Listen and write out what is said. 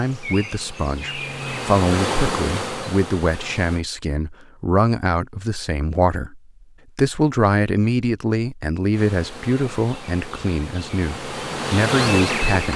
with the sponge, following quickly with the wet chamois skin wrung out of the same water. This will dry it immediately and leave it as beautiful and clean as new. Never use patent